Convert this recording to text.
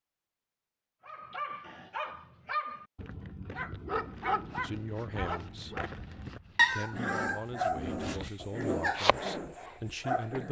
It's in your hands." Then he went on his way to build his own lodgings, and she entered the